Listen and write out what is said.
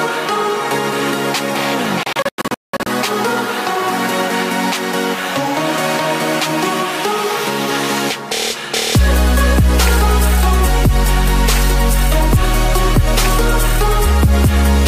(no speech)